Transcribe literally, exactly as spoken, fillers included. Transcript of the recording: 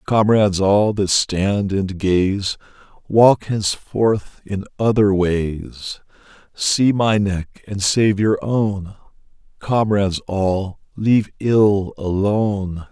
Comrades all that stand and gaze, walk henceforth in other ways. See my neck and save your own. Comrades all, leave ill alone.